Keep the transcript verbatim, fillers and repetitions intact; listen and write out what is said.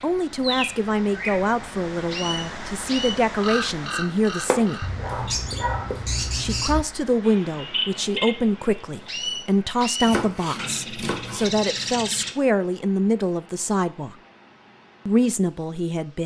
Only to ask if I may go out for a little while to see the decorations and hear the singing. She crossed to the window, which she opened quickly, and tossed out the box, so that it fell squarely in the middle of the sidewalk. Reasonable he had been.